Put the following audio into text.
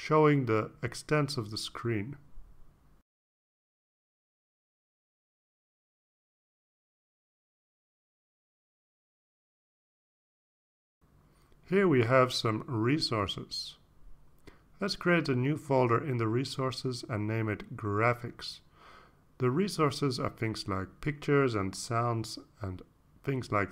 showing the extents of the screen. Here we have some resources. Let's create a new folder in the resources and name it graphics. The resources are things like pictures and sounds and things like